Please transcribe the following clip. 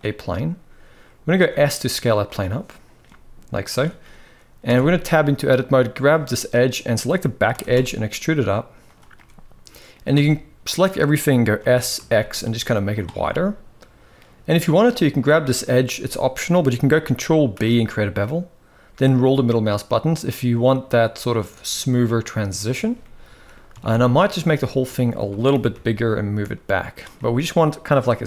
a plane. We're going to go S to scale our plane up, like so. And we're going to tab into edit mode, grab this edge and select the back edge and extrude it up. And you can select everything, go S, X, and just kind of make it wider. And if you wanted to, you can grab this edge, it's optional, but you can go Control B and create a bevel. Then roll the middle mouse buttons if you want that sort of smoother transition. And I might just make the whole thing a little bit bigger and move it back. But we just want kind of like a